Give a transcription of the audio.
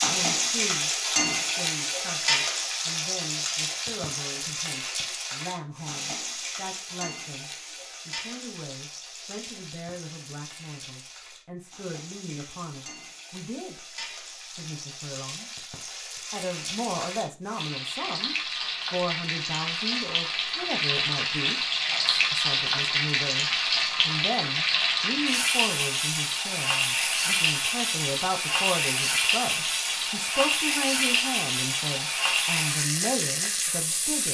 then 2 exchange sauces, and then the thoroughbred to him. Lamb ham. That's delightful. He turned away, went to the bare little black mantle, and stood leaning upon it. "We did," said Mrs. Furlong, "at a more or less nominal sum, 400,000 or whatever it might be," assented Mr. Newberry. And then, leaning forward in his chair and looking carefully about the corridors of the club, he spoke behind his hand and said, "And the mayor's the biggest